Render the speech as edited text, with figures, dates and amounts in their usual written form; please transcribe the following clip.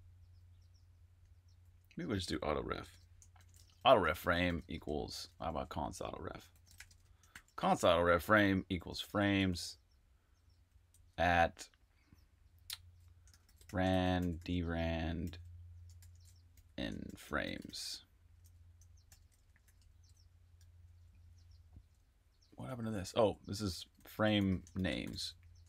Maybe we'll just do auto ref. Auto ref frame equals, how about const auto ref? Const auto ref frame equals frames at rand drand in frames. What happened to this? Oh, this is frame names.